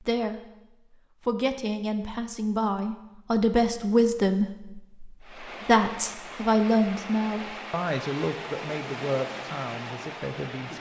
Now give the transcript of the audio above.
There, forgetting and passing by, are the best wisdom. That have I learnt now. Eyes a look that made the work sound as if they had been